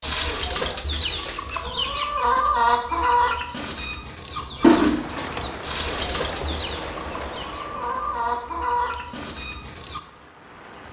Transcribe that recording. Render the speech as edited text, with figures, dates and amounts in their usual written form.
(no speech)